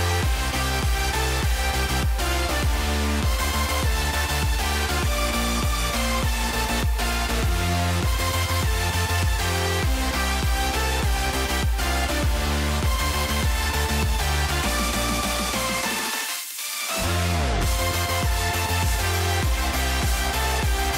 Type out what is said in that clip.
(no speech)